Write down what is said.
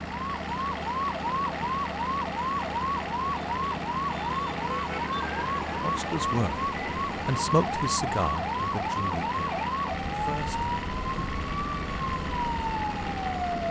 Watched his work and smoked his cigar with a dreamy air. First,